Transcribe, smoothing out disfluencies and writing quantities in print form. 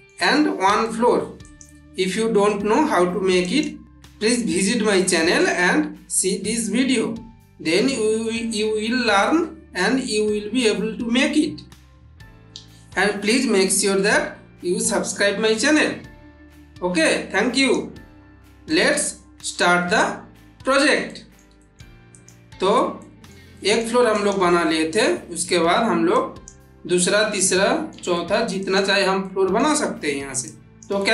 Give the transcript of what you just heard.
and 1 floor. If you don't know how to make it, please visit my channel and see this video. Then you will learn and you will be able to make it. And please make sure that you subscribe my channel. Okay, thank you. Let's start the project. तो एक floor हम लोग बना लिए थे, उसके बाद हम लोग दूसरा, तीसरा, चौथा जितना चाहे हम फ्लोर बना सकते हैं यहाँ से। तो